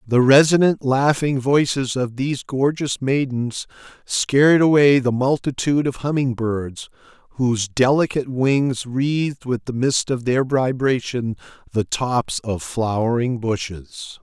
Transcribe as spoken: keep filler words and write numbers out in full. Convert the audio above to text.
The resonant, laughing voices of these gorgeous maidens scared away the multitude of hummingbirds, whose delicate wings wreathed with the mist of their vibration the tops of flowering bushes.